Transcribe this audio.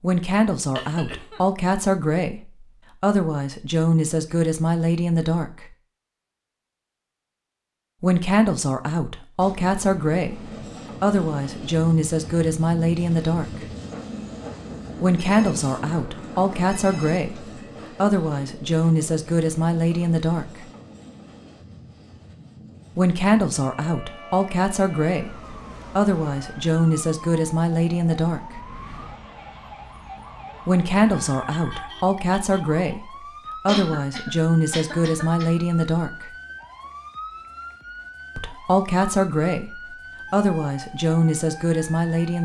When candles are out, all cats are grey. Otherwise, Joan is as good as my lady in the dark. When candles are out, all cats are grey. Otherwise, Joan is as good as my lady in the dark. When candles are out, all cats are grey. Otherwise, Joan is as good as my lady in the dark. When candles are out, all cats are grey. Otherwise, Joan is as good as my lady in the dark. When candles are out, all cats are grey. Otherwise, Joan is as good as my lady in the dark. All cats are grey. Otherwise, Joan is as good as my lady in the dark.